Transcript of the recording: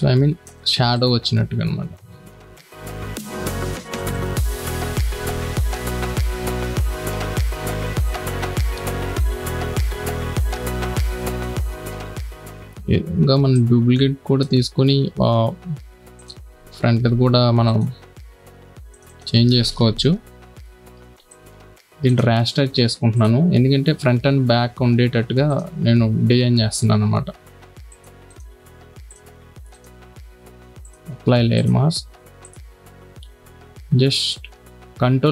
So I mean shadow వచ్చినట్టుగా అనమాట. ఇంకా మనం డూప్లికేట్ కూడా తీసుకొని ఫ్రంట్ కూడా మనం చేంజ్ చేసుకోవచ్చు. దీన్ని ర్యాస్టర్ చేసుకుంటున్నాను ఎందుకంటే ఫ్రంట్ అండ్ బ్యాక్ ఉండేటట్టుగా నేను డిజైన్ చేస్తున్నాను అనమాట. Apply layer mask, just control